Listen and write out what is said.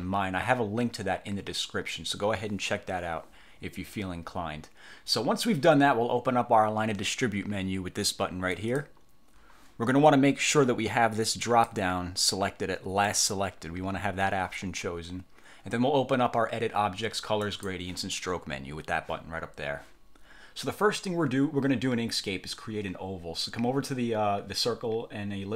mine. I have a link to that in the description, so go ahead and check that out if you feel inclined. So once we've done that, we'll open up our Align and Distribute menu with this button right here. We're going to want to make sure that we have this drop down selected at last selected. We want to have that option chosen. And then we'll open up our Edit Objects, Colors, Gradients, and Stroke menu with that button right up there. So the first thing we're going to do in Inkscape is create an oval. So come over to the circle and a